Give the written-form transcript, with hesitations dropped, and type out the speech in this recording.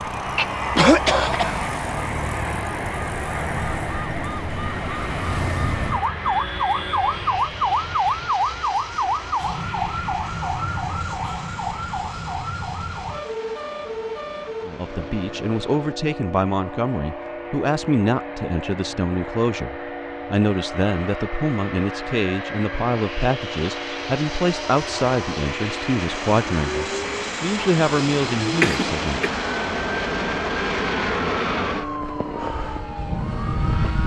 Of the beach and was overtaken by Montgomery, who asked me not to enter the stone enclosure. I noticed then that the puma in its cage and the pile of packages had been placed outside the entrance to this quadrangle. We usually have our meals in here, said he.